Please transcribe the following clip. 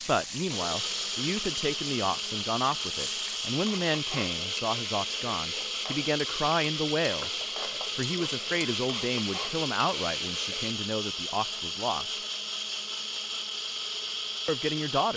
But, meanwhile, the youth had taken the ox and gone off with it, and when the man came and saw his ox gone, he began to cry and bewail, for he was afraid his old dame would kill him outright when she came to know that the ox was lost. Of getting your daughter.